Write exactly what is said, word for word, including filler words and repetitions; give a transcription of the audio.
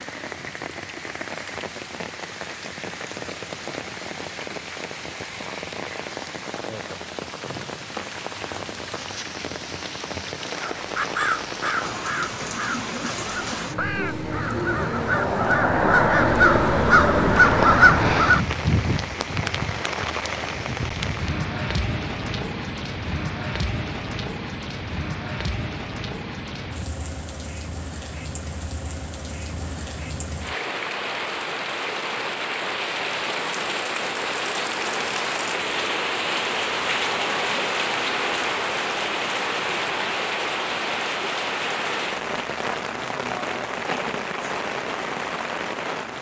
(no speech)